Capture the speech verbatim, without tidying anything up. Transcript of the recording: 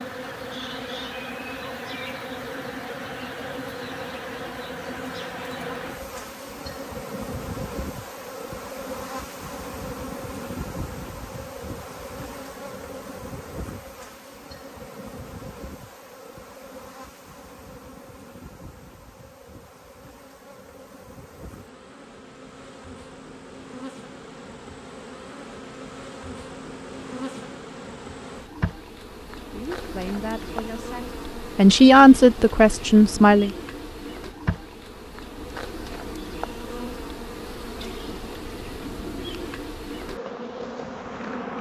Explain that for yourself. And she answered the question, smiling.